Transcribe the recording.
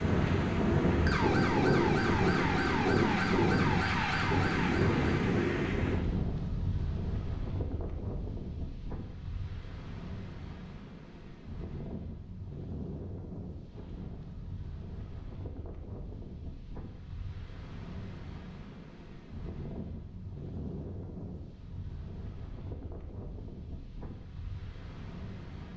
(no speech)